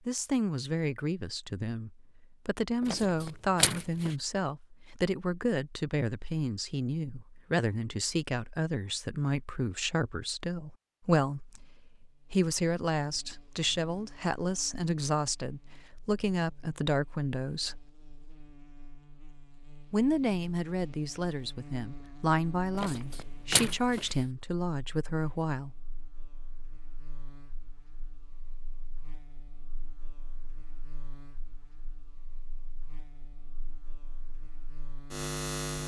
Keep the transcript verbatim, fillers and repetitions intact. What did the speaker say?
This thing was very grievous to them, but the damoiseau thought within himself that it were good to bear the pains he knew, rather than to seek out others that might prove sharper still. Well, he was here at last, dishevelled, hatless, and exhausted, looking up at the dark windows. When the dame had read these letters with him, line by line, she charged him to lodge with her a while.